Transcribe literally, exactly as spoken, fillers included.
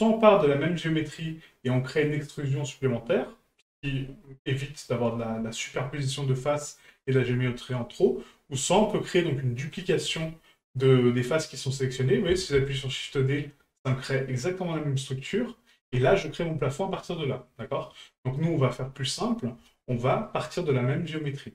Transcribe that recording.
soit on part de la même géométrie et on crée une extrusion supplémentaire, qui évite d'avoir de la, la superposition de faces et de la géométrie en trop, ou soit on peut créer donc une duplication de, des faces qui sont sélectionnées. Vous voyez, si j'appuie sur Shift D, ça me crée exactement la même structure, et là je crée mon plafond à partir de là, d'accord? Donc nous on va faire plus simple, on va partir de la même géométrie.